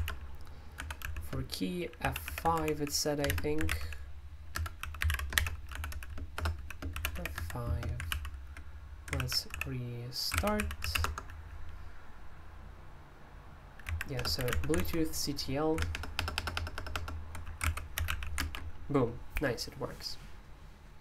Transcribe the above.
For key F5 it said, I think. F5. Let's restart. Yeah, so Bluetooth CTL. Boom, nice, it works.